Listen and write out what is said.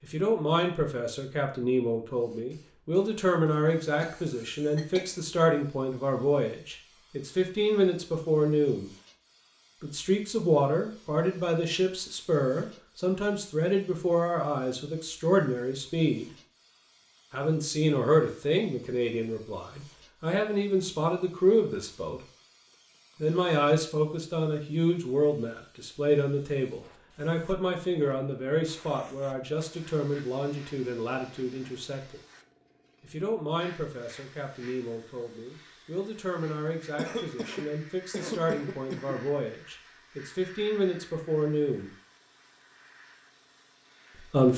"If you don't mind, Professor," Captain Nemo told me, "we'll determine our exact position and fix the starting point of our voyage. It's 15 minutes before noon." But streaks of water, parted by the ship's spur, sometimes threaded before our eyes with extraordinary speed. "Haven't seen or heard a thing," the Canadian replied. "I haven't even spotted the crew of this boat." Then my eyes focused on a huge world map displayed on the table, and I put my finger on the very spot where our just determined longitude and latitude intersected. "If you don't mind, Professor," Captain Nemo told me, "we'll determine our exact position and fix the starting point of our voyage. It's 15 minutes before noon." On